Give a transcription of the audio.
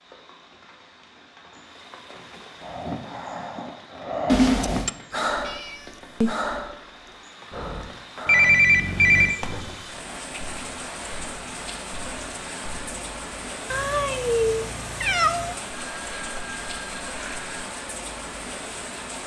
(no speech)